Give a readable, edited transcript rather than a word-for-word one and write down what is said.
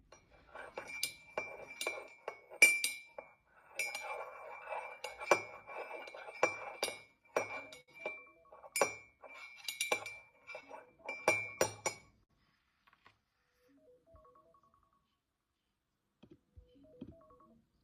(no speech)